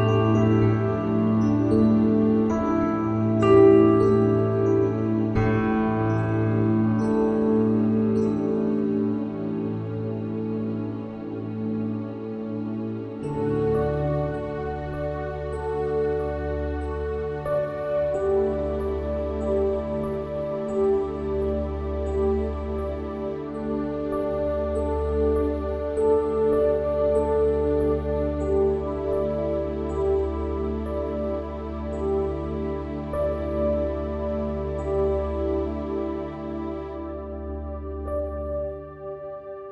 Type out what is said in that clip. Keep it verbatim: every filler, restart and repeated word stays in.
(no speech)